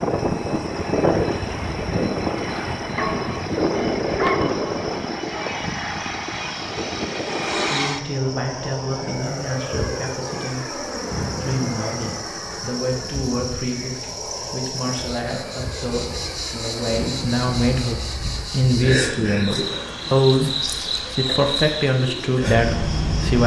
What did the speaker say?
By developing a natural capacitance stream modeling, the Wave 2 work reboot, which Marshall had absorbed in a way now made her invaluable. Oh, she perfectly understood that